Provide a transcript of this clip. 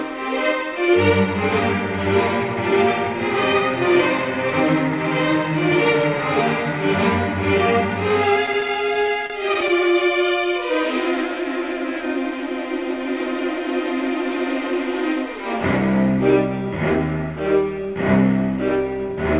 (no speech)